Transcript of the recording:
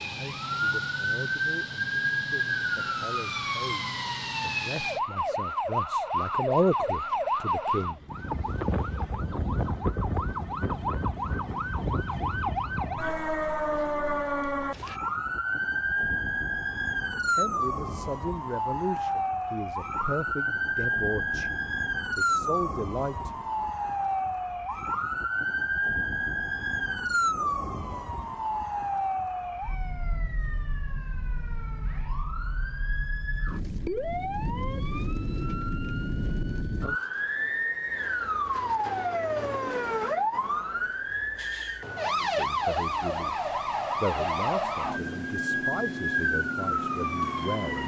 I see the inevitable implications that follows I addressed myself thus, like an oracle, to the king. Ended a sudden revolution. He is a perfect debauchee. His sole delight for his relief, though he laughs at him and despises his advice when he's well